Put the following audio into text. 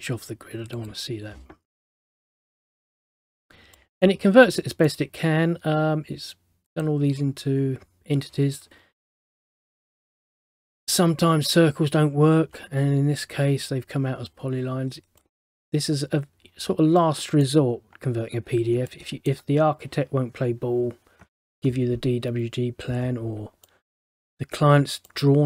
off the grid. I don't want to see that. And it converts it as best it can. It's done all these into entities. Sometimes circles don't work, and in this case they've come out as polylines. This is a sort of last resort converting a PDF. If the architect won't play ball, give you the DWG plan, or the client's drawn